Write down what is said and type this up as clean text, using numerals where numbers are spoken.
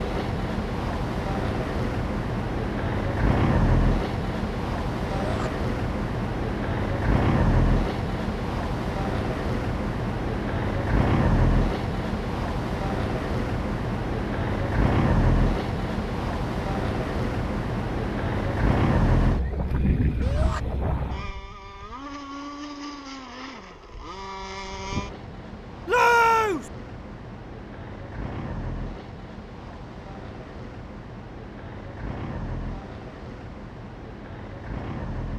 (no speech)